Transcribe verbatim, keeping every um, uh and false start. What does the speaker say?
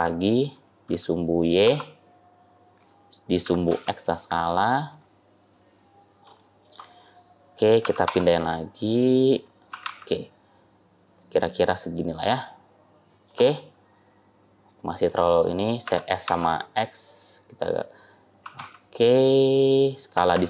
lagi di sumbu Y, di sumbu X skala. Oke, kita pindahin lagi. Oke, kira-kira segini lah ya. Oke, masih terlalu ini, set S sama X kita. Oke, skala di